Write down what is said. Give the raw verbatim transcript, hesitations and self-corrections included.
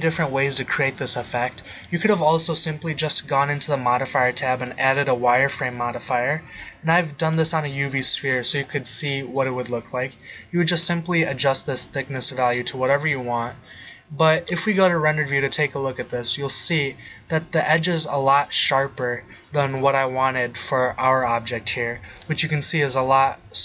different ways to create this effect. You could have also simply just gone into the modifier tab and added a wireframe modifier, and I've done this on a U V sphere so you could see what it would look like. You would just simply adjust this thickness value to whatever you want. But if we go to rendered view to take a look at this, you'll see that the edge is a lot sharper than what I wanted for our object here, which you can see is a lot